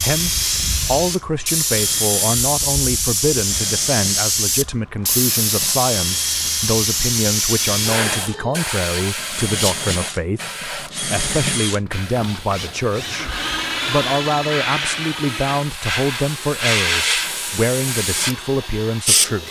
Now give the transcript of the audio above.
Hence, all the Christian faithful are not only forbidden to defend as legitimate conclusions of science those opinions which are known to be contrary to the doctrine of faith, especially when condemned by the Church, but are rather absolutely bound to hold them for errors, wearing the deceitful appearance of truth.